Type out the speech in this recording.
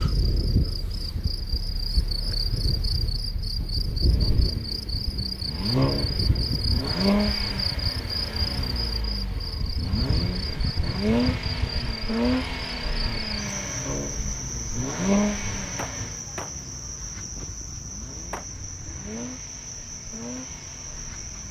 (no speech)